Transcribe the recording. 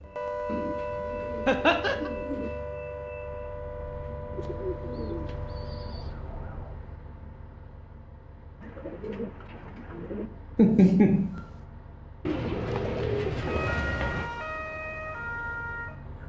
(no speech)